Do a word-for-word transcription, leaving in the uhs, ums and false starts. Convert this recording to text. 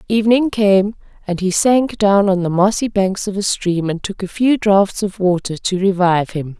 Evening came, and he sank down on the mossy banks of a stream and took a few draughts of water to revive him.